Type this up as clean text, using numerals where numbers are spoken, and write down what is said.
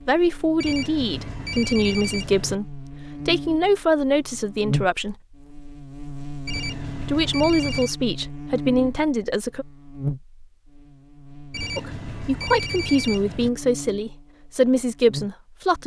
"Very forward indeed," continued Mrs. Gibson, taking no further notice of the interruption, to which Molly's little speech had been intended as a "You quite confuse me with being so silly," said Mrs. Gibson, fluttered